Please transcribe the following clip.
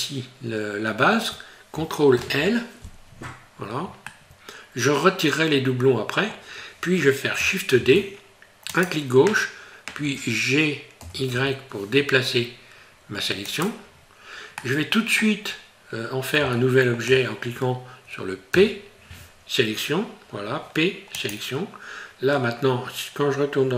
ici la base, CTRL L, voilà. Je retirerai les doublons après, puis je vais faire SHIFT D, un clic gauche, puis G, Y pour déplacer ma sélection. Je vais tout de suite en faire un nouvel objet en cliquant sur le P, sélection, voilà, P, sélection. Là maintenant, quand je retourne dans